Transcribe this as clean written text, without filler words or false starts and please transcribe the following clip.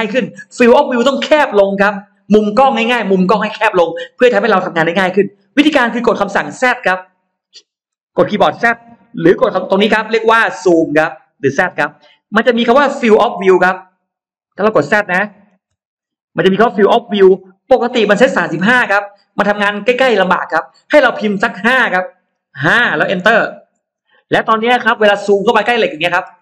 ขึ้น Field of View ต้องแคบลงครับมุมกล้องง่ายๆมุมกล้องให้แคบลงเพื่อทำให้เราทำงานได้ง่ายขึ้นวิธีการคือกดคำสั่ง Z ครับกดคีย์บอร์ด Z หรือกดตรงนี้ครับเรียกว่า Zoom ครับหรือ Z ครับมันจะมีคำว่า Field of View ครับถ้าเรากด Z นะมันจะมีคำว่า Field of View ปกติมันเซต35ครับมาทำงานใกล้ๆลำบากครับให้เราพิมพ์สัก5ครับ5แล้ว Enter และตอนนี้ครับเวลาซูมเข้าไปใกล้เหล็กอย่างเงี้ยครับ